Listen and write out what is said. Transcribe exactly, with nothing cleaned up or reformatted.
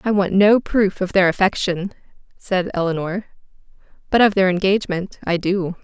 "I want no proof of their affection," said Eleanor. "But of their engagement, I do."